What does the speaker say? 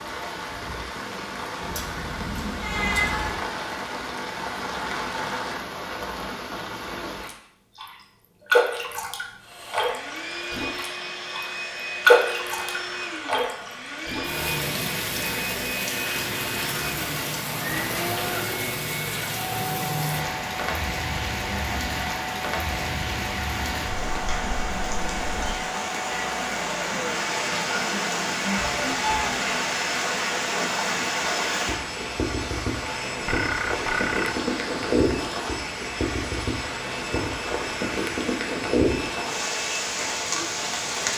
(no speech)